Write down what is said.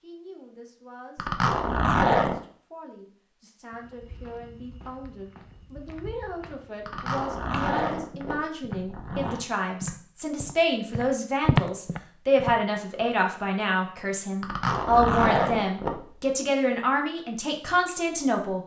He knew this was not just folly, to stand up here and be pounded, but the way out of it was beyond his imagining. "Give the tribes. Send to Spain for those vandals. They have had enough of Adolf by now, curse him. I'll warrant them. Get together an army and take Constantinople.